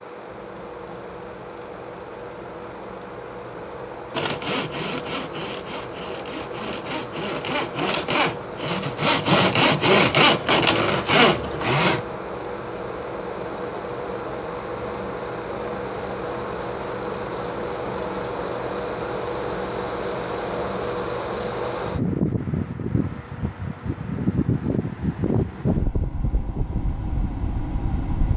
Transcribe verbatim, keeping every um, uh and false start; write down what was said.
(no speech)